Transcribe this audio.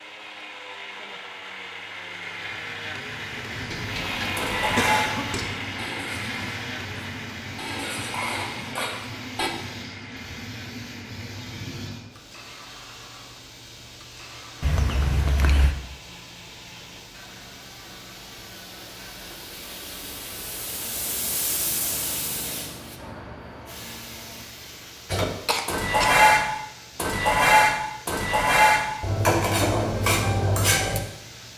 (no speech)